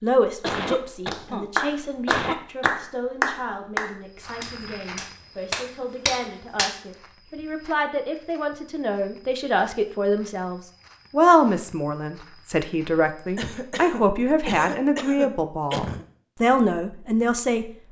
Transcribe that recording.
Lois was a gypsy, and the chase and recapture of the stolen child made an exciting game. First they told the gander to ask it, but he replied that if they wanted to know they should ask it for themselves. "Well, Miss Moreland," said he directly, "I hope you have had an agreeable ball." "They'll know, and they'll say,